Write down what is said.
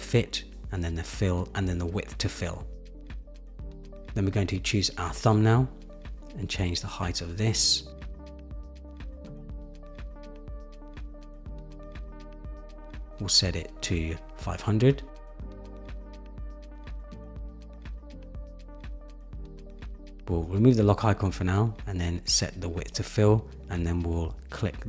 fit, and then the fill, and then the width to fill. Then we're going to choose our thumbnail and change the height of this. We'll set it to 500. We'll remove the lock icon for now and then set the width to fill, and then we'll click